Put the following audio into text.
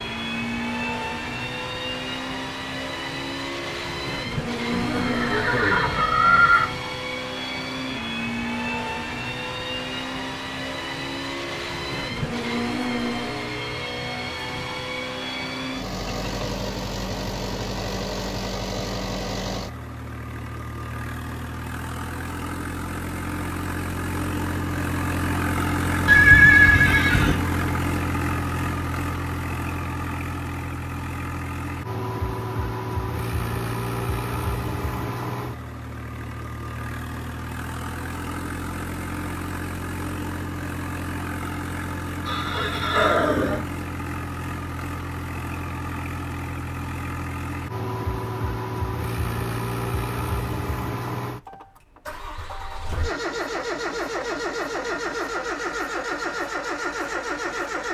(no speech)